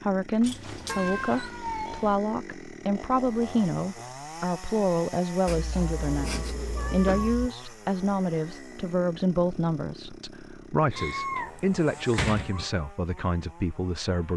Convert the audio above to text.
Hurricane, Haruka, Tlaloc, and probably Hino are plural as well as singular nouns, and are used as nominatives to verbs in both numbers. Writers, intellectuals like himself, are the kinds of people the cerebral